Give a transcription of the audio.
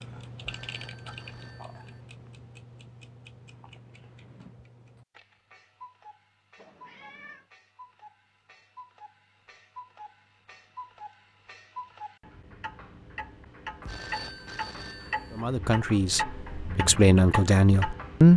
From other countries, explained Uncle Daniel.